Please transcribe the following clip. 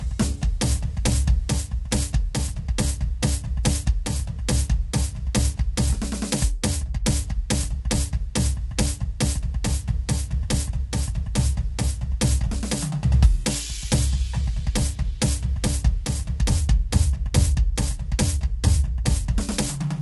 (no speech)